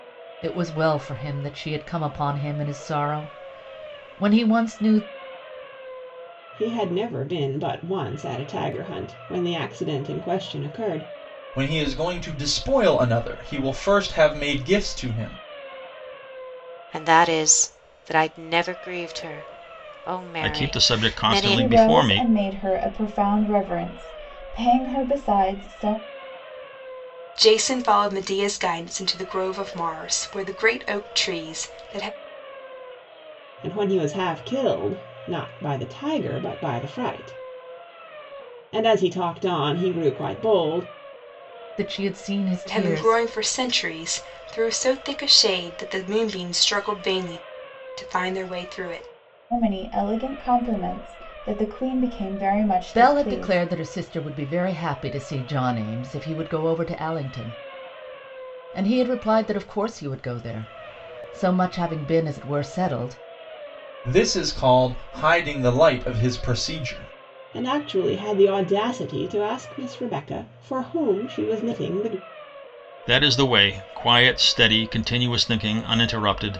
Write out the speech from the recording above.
It was well for him that she had come upon him in his sorrow. When he once knew he had never been but once at a tiger hunt when the accident in question occurred. When he is going to despoil another, he will first have made gifts to him. And that is, that I'd never grieved her. Oh, Mary. I keep the subject constantly before me. And made her a profound reverence, paying her besides so. Jason followed Medea's guidance into the grove of Mars, where the great oak trees that had. And when he was half killed, not by the tiger, but by the fright. And as he talked on, he grew quite bold. That she had seen his tears. Had been growing for centuries through so thick a shade that the moonbeams struggled vainly to find their way through it. So many elegant compliments that the queen became very much displeased. Belle had declared that her sister would be very happy to see John Eames if he would go over to Allington. And he had replied that of course he would go there, so much having been, as it were, settled. This is called hiding the light of his procedure. And actually had the audacity to ask Miss Rebecca for whom she was knitting the... That is the way. Quiet, steady, continuous thinking, uninterrupted,